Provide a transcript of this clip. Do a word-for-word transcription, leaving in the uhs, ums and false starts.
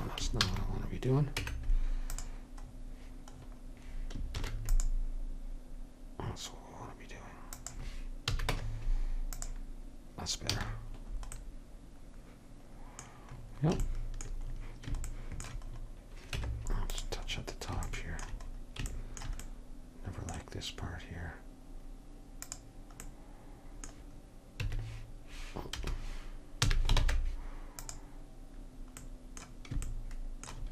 That's not what I want to be doing. That's what I want to be doing. That's better. Yep. I'll just touch at the top here. Never like this part here.